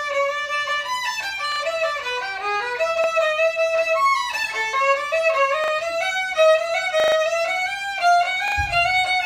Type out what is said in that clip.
(no speech)